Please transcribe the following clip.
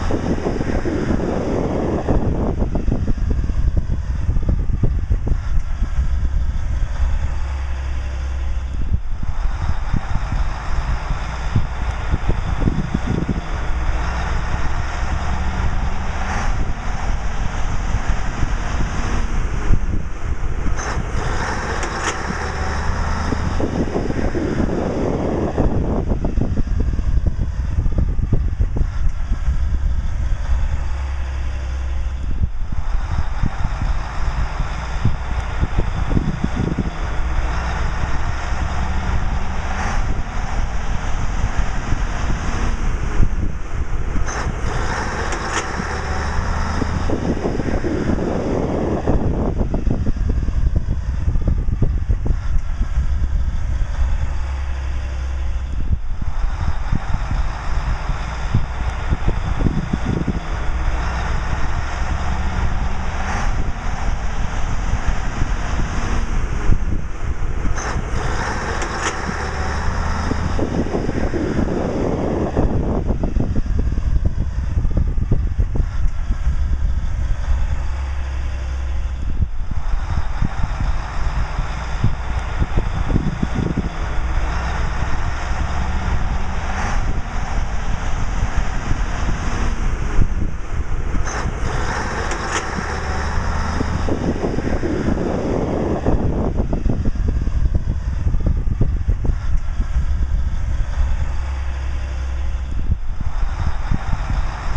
(no speech)